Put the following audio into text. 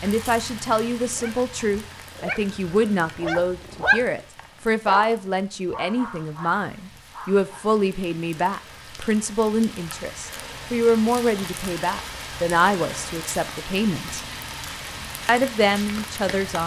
And if I should tell you the simple truth, I think you would not be loath to hear it. For if I have lent you anything of mine, you have fully paid me back, principal and interest, for you were more ready to pay back than I was to accept the payment. Sight of them and each other's arms,